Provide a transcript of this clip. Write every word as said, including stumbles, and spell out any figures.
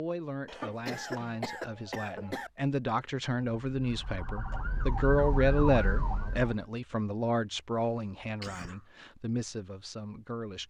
The boy learnt the last lines of his Latin, and the doctor turned over the newspaper. The girl read a letter, evidently from the large, sprawling handwriting, the missive of some girlish